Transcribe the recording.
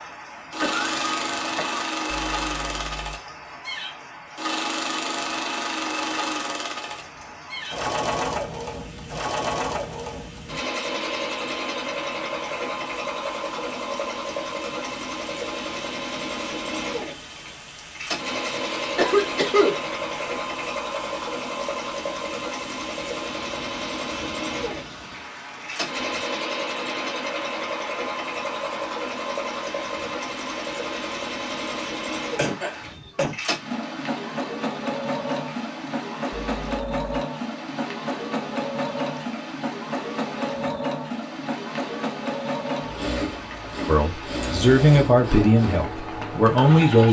Deserving of our Vidian help were only those